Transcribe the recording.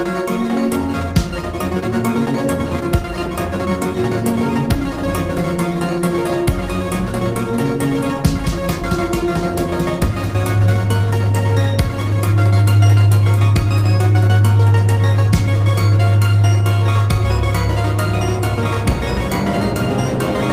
(no speech)